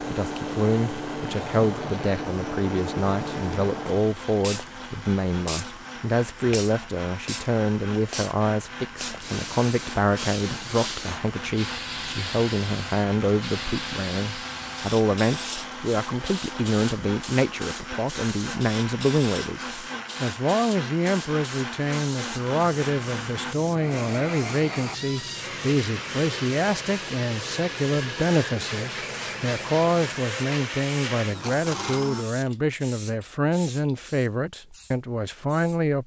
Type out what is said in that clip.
A dusky plume, which had held the deck on the previous night, enveloped all forward of the mainmast, and as Frere left her, she turned, and with her eyes fixed on the convict barricade, dropped the handkerchief she held in her hand over the poop railing. "At all events, we are completely ignorant of the nature of the plot and the names of the ringleaders." "As long as the emperors retain the prerogative of bestowing on every vacancy these ecclesiastic and secular benefices, their cause was maintained by the gratitude or ambition of their friends and favorites, and was finally